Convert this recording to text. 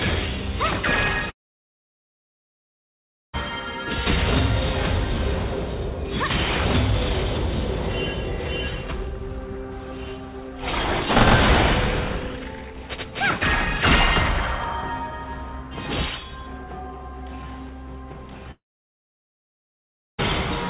(no speech)